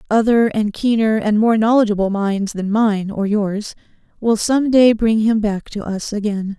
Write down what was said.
Other and keener and more knowledgeable minds than mine or yours will some day bring him back to us again.